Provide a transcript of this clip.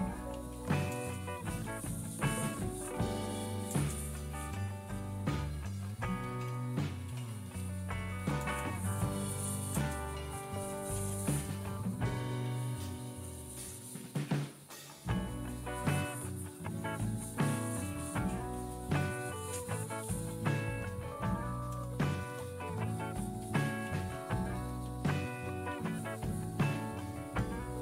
(no speech)